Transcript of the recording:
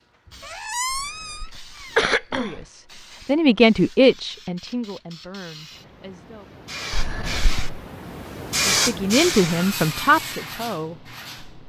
Then he began to itch and tingle and burn, as though it was sticking into him from top to toe.